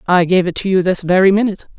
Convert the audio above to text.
I gave it to you this very minute.